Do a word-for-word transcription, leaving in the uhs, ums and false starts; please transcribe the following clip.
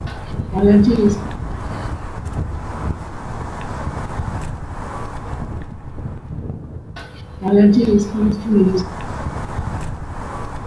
Allergies. Allergy response to music.